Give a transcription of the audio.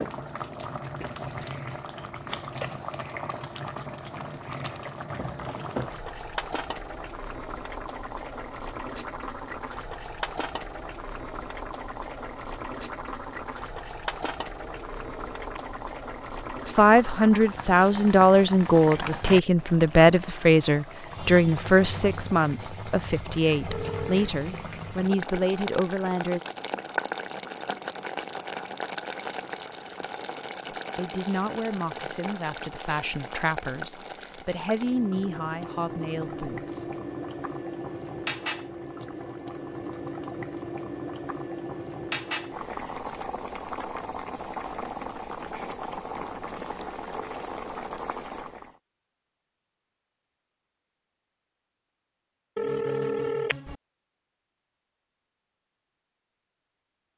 $500,000 in gold was taken from the bed of the Fraser during the first 6 months of '58. Later, when these belated overlanders, they did not wear moccasins after the fashion of trappers, but heavy knee-high hobnailed boots.